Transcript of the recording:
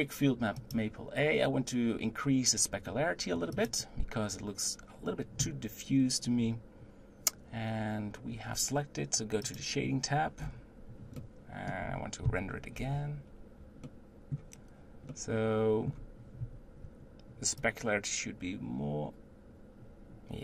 Field map Maple A. I want to increase the specularity a little bit because it looks a little bit too diffuse to me. And we have selected, so go to the shading tab. And I want to render it again. So the specularity should be more. Yeah,